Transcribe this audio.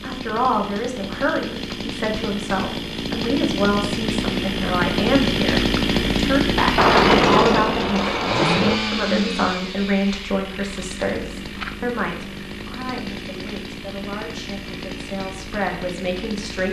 After all, there is no hurry, he said to himself. I may as well see something though I am here. He turned back, forgetting all about the hand, dismissed from under his arm, and ran to join her sisters. Never mind. I had been late that a large ship with its sails spread was making straight